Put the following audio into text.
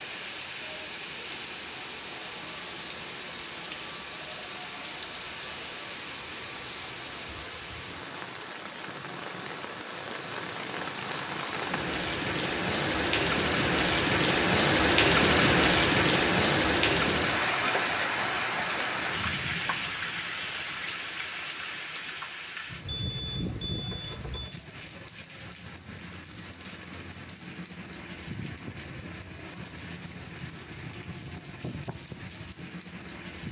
(no speech)